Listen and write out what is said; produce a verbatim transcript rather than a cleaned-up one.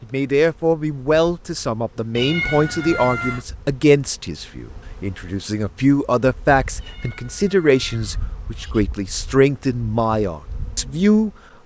It may therefore be well to sum up the main points of the arguments against his view, introducing a few other facts and considerations which greatly strengthen my argument. His view